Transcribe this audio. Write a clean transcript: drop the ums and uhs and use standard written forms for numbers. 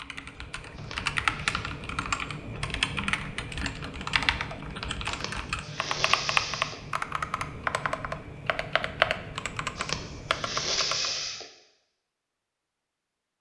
(no speech)